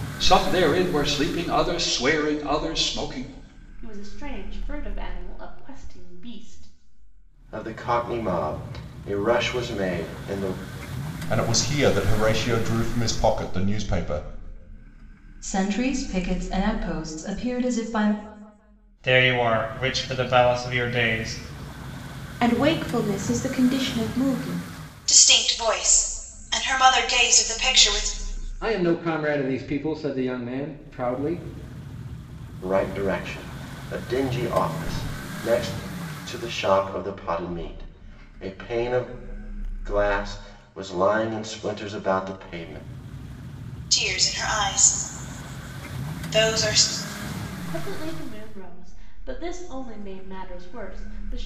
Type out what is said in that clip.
Some therein were sleeping, others swearing, others smoking. He was a strange, furtive animal, a questing beast. Of the Cockney mob, a rush was made, and it was here that Horatio drew from his pocket the newspaper. Sentries, pickets, and outposts appeared as if by... There you are, rich for the balance of your days. And wakefulness is the condition of movement. Distinct voice, and her mother gazed at the picture with... I am no comrade of these people, said the young man, proudly. Right direction. A dingy office, next to the shop of the potted meat. A pane of glass was lying in splinters about the pavement. Tears in her eyes. Those are... Presently the moon rose, but this only made matters worse.